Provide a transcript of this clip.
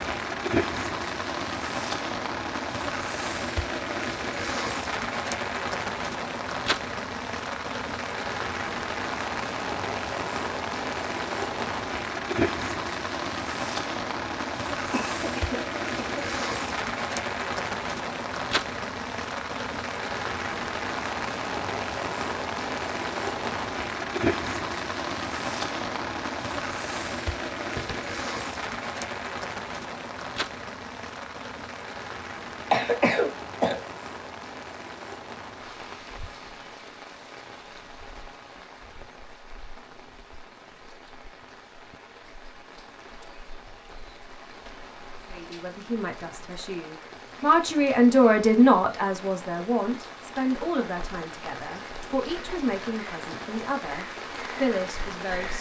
Whether he might dust her shoe. Marjorie and Dora did not, as was their wont, spend all of their time together, for each was making a present for the other. Phyllis was very